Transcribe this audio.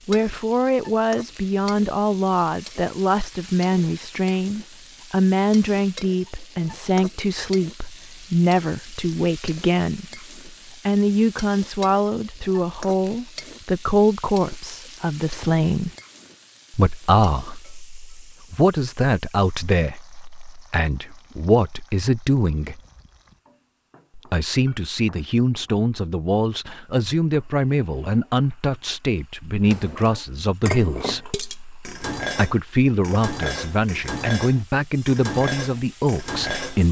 Wherefore it was beyond all laws that lust of man restrain, a man drank deep and sank to sleep, never to wake again. And the Yukon swallowed through a hole the cold corpse of the slain. But what is that out there? And what is it doing? I seem to see the hewn stones of the walls assume their primeval and untouched state beneath the grasses of the hills. I could feel the rafters vanishing and going back into the bodies of the oaks in